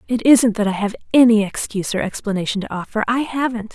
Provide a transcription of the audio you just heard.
It isn't that I have any excuse or explanation to offer. I haven't.